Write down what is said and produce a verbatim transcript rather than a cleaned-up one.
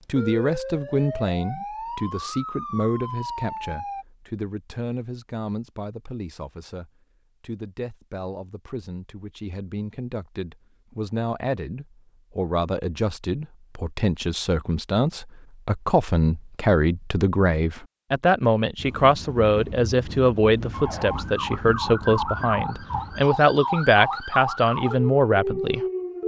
To the arrest of Gwynplaine, to the secret mode of his capture, to the return of his garments by the police officer, to the death bell of the prison to which he had been conducted, was now added, or rather adjusted, portentous circumstance, a coffin carried to the grave. At that moment she crossed the road as if to avoid the footsteps that she heard so close behind, and without looking back, passed on even more rapidly.